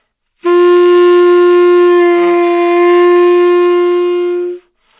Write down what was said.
(no speech)